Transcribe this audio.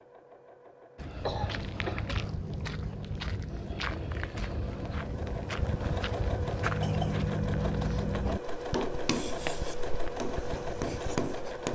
(no speech)